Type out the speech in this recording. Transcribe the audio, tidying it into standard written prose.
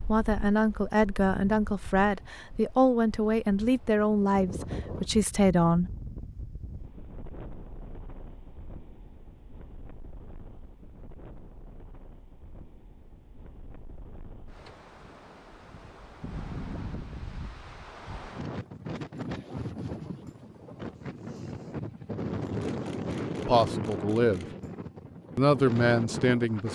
Mother and Uncle Edgar and Uncle Fred, they all went away and lived their own lives, but she stayed on. Possible to live. Another man standing beside